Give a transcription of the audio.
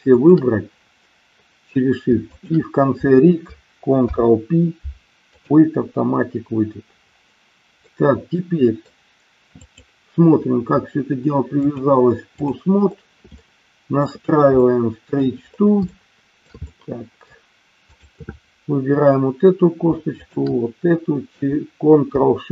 все выбрать через Shift и в конце RIG Ctrl-P Point Automatic выйдет. Так, теперь смотрим, как все это дело привязалось в PulseMod. Настраиваем Stretch Tool. Так. Выбираем вот эту косточку, вот эту, Ctrl-Shift.